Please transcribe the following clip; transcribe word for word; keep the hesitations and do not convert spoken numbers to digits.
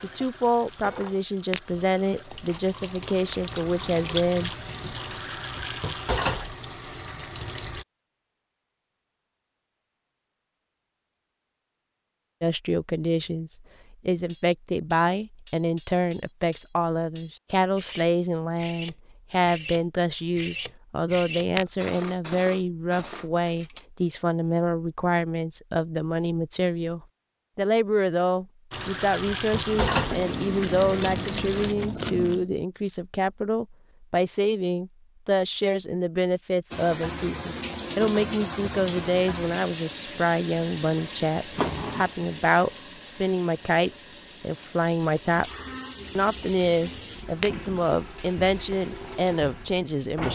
The twofold proposition just presented, the justification for which has been industrial conditions, is infected by and in turn affects all others. Cattle, slaves, and land have been thus used, although they answer in a very rough way these fundamental requirements of the money material. The laborer, though, without resources, and even though not contributing to the increase of capital by saving, thus shares in the benefits of increasing. It'll make me think of the days when I was a spry young bunny chap, hopping about, spinning my kites, and flying my tops, and often is a victim of invention and of changes in